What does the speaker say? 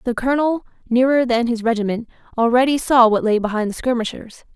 The colonel, nearer than his regiment, already saw what lay behind the skirmishers.